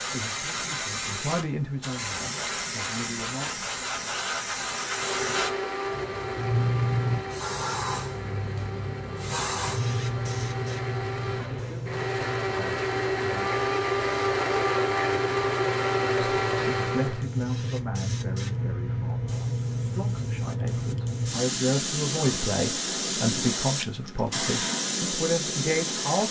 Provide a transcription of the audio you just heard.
Body into his own hand. Left mouth of a man very, very far. Blocks of shy neighbourhoods. I observe to avoid play and to be conscious of poverty. Would have engaged all